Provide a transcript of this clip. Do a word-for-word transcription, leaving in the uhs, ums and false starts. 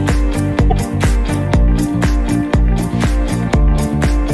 (no speech)